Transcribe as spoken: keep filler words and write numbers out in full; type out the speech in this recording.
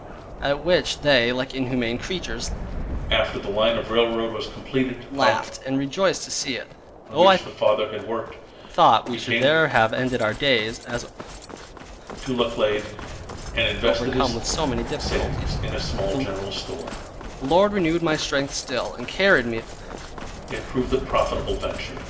At which they, like inhumane creatures, after the line of railroad was completed, laughed and rejoiced to see it. Though I the father had worked, thought we should there have ended our days as to Laclede and invested overcome with so many difficulties in a small general store. The Lord renewed my strength still and carried me. It proved a profitable venture.